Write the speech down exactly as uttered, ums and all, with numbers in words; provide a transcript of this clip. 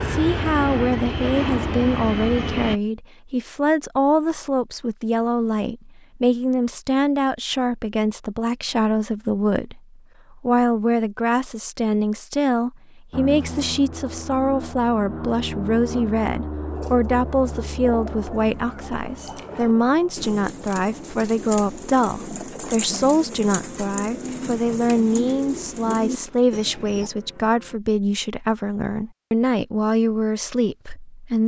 See how where the hay has been already carried, he floods all the slopes with yellow light, making them stand out sharp against the black shadows of the wood; while where the grass is standing still, he makes the sheets of sorrel flower blush rosy red, or dapples the field with white ox eyes. Their minds do not thrive, for they grow up dull. Their souls do not thrive, for they learn mean, sly, slavish ways which God forbid you should ever learn. Night while you were asleep, and